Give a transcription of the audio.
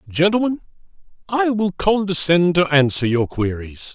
Gentlemen, I will condescend to answer your queries.